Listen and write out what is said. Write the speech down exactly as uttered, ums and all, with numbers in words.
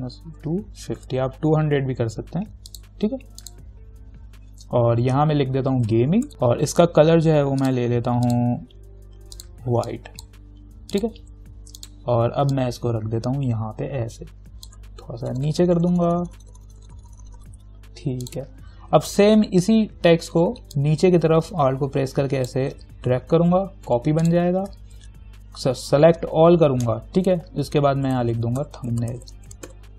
To fifty, आप two hundred भी कर सकते हैं, ठीक है। और यहाँ मैं लिख देता हूँ गेमिंग, और इसका कलर जो है वो मैं ले लेता हूँ वाइट, ठीक है। और अब मैं इसको रख देता हूँ यहाँ पे ऐसे, थोड़ा सा नीचे कर दूंगा, ठीक है। अब सेम इसी टेक्स्ट को नीचे की तरफ ऑल्ट को प्रेस करके ऐसे ड्रैग करूंगा, कॉपी बन जाएगा, सेलेक्ट ऑल करूंगा, ठीक है। इसके बाद मैं यहाँ लिख दूंगा थंबनेल,